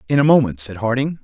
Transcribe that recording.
"In a moment," said Harding.